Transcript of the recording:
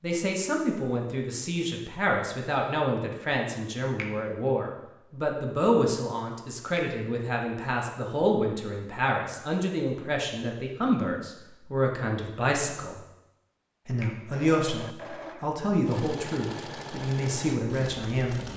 They say some people went through the siege of Paris without knowing that France and Germany were at war, but the bow whistle aunt is credited with having passed the whole winter in Paris under the impression that the Humbers were a kind of bicycle. And now, Alyosha, I'll tell you the whole truth, that you may see what a wretch I am.